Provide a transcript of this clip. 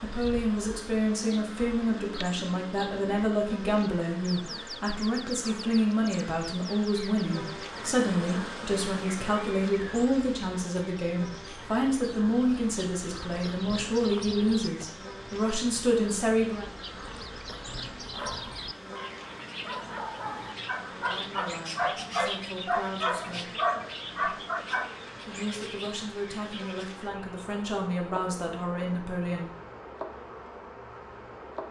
Napoleon was experiencing a feeling of depression like that of an ever-lucky gambler who, after recklessly flinging money about and always winning, suddenly, just when he's calculated all the chances of the game, finds that the more he considers his play, the more surely he loses. The Russian stood in cerebral... The news that the Russians were attacking the left flank of the French army aroused that horror in Napoleon.